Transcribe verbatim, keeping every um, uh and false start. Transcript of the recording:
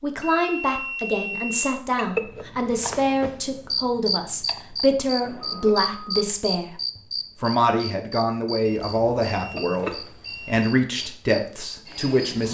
We climbed back again and sat down, and despair took hold of us, bitter, black despair. For Maudie had gone the way of all the half-world, and reached depths to which Miss